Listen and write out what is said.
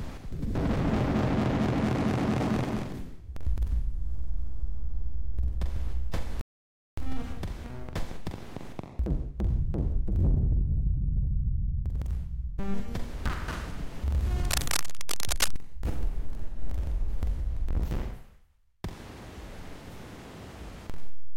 (no speech)